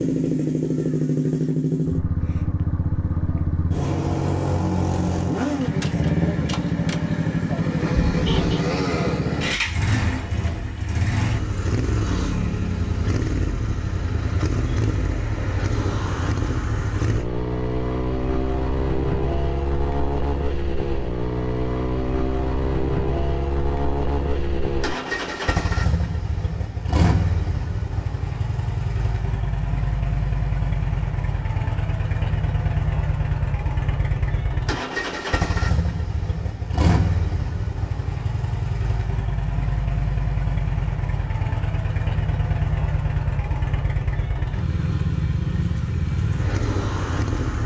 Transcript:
(no speech)